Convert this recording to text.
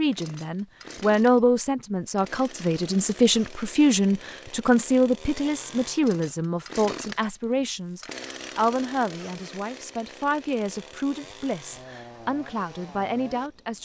region, then, where noble sentiments are cultivated in sufficient profusion to conceal the pitiless materialism of thoughts and aspirations, Alvan Hurley and his wife spent 5 years of prudent bliss, unclouded by any doubt as